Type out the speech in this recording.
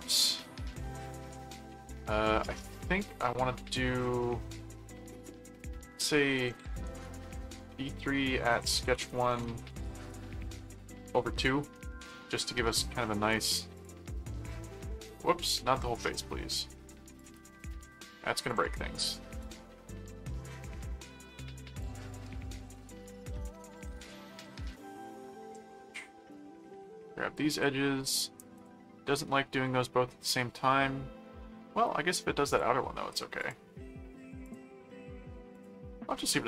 I think I want to do, say, D3 at sketch 1 over 2, just to give us kind of a nice... Whoops, not the whole face, please. That's going to break things. Grab these edges. Doesn't like doing those both at the same time. Well, I guess if it does that outer one, though, it's okay. I'll just see if